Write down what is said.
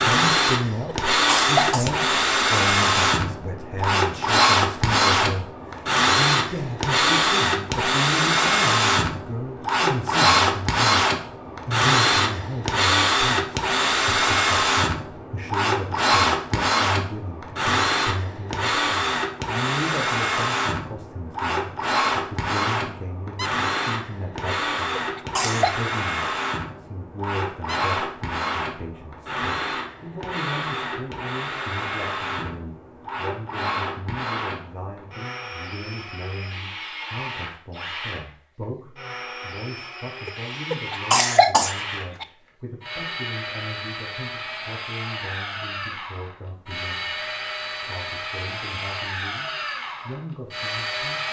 Absolument. Ich meine, das Bett herrlich schön inspirierte. The bed has been made for you, little girl. Come and see what I have. Embrace my head in your face. Flüsterte Michelle überrascht, Bert seinen Willen gefällt Donatello nicht. Neither the attention of customers now, it was willing to gain liberty even at that cost. So heavily seemed Wolfgang deaf to his impatience. We've only wanted to bring in, he interrupted again, wondering if neither the anxiety, really knowingly, how Gaston felt. Both voice struck a volume that lowering the guide led, with a pestilent energy that sent it fluttering down into Wolfgang's bosom. Half ashamed and half amused, young Gaston